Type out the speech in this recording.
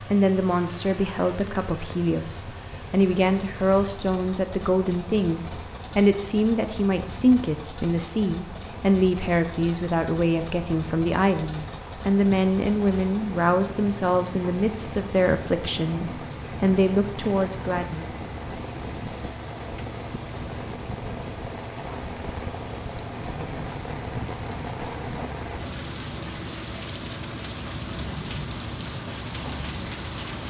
And then the monster beheld the cup of Helios, and he began to hurl stones at the golden thing, and it seemed that he might sink it in the sea, and leave Heracles without a way of getting from the island. And the men and women roused themselves in the midst of their afflictions, and they looked towards gladness.